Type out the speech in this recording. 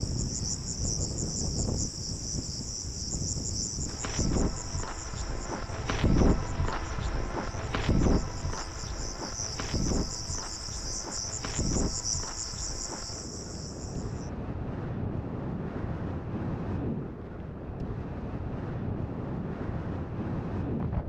(no speech)